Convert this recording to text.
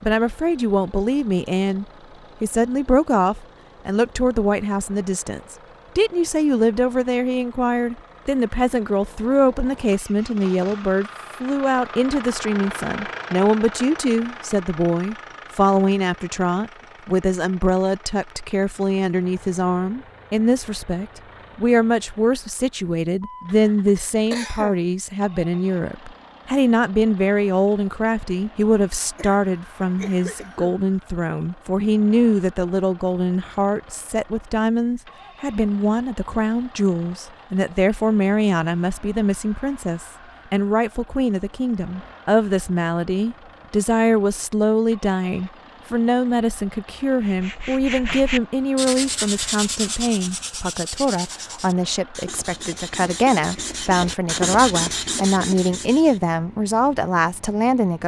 But I'm afraid you won't believe me, and—" He suddenly broke off and looked toward the White House in the distance. "Didn't you say you lived over there?" he inquired. Then the peasant girl threw open the casement, and the yellow bird flew out into the streaming sun. "No one but you two," said the boy, following after Trot, with his umbrella tucked carefully underneath his arm. "In this respect, we are much worse situated than the same parties have been in Europe." Had he not been very old and crafty, he would have started from his golden throne, for he knew that the little golden heart set with diamonds had been one of the crown jewels, and that therefore Mariana must be the missing princess and rightful queen of the kingdom. Of this malady, Desire was slowly dying, for no medicine could cure him or even give him any relief from his constant pain. Pakatora, on the ship expected to Cartagena, bound for Nicaragua, and not meeting any of them, resolved at last to land in Nicaragua.